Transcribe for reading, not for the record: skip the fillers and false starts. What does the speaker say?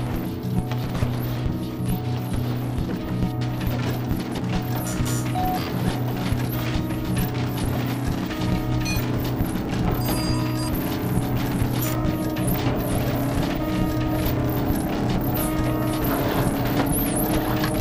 (no speech)